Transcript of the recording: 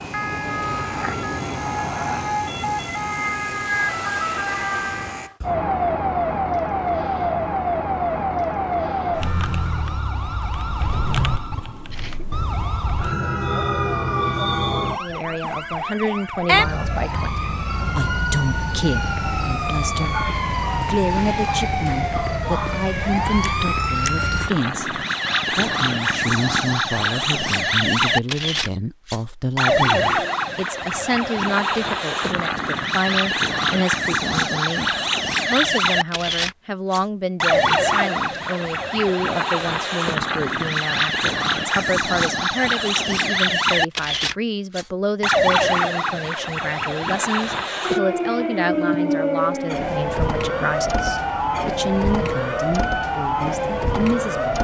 An area of 120 miles by 20. I don't care, Buster. Glare another chipmunk, but hide him from the top layer of the fence. That means Shrimsy followed her baby into the little den off the library. Its ascent is not difficult to an expert climber and has frequently been named. Most of them, however, have long been dead and silent, only a few of the once numerous group being now active. Its upper part is comparatively steep even to 35 degrees, but below this portion the inclination gradually lessens until its elegant outlines are lost in the plain from which it rises. The kitchen and the garden, always there, and Mrs. Buck